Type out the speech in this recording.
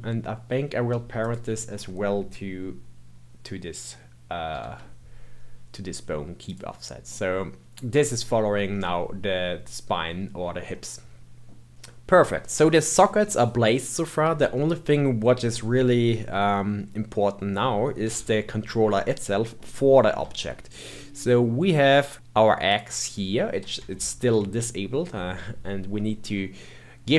And I think I will parent this as well to this bone keep offset. So this is following now the spine or the hips. Perfect. So the sockets are placed so far. The only thing what is really important now is the controller itself for the object. So we have our X here. It's still disabled, and we need to give